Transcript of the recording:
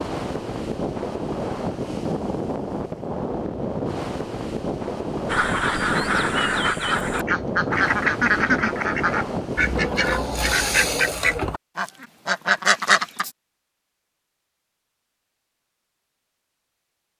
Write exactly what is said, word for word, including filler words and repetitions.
(no speech)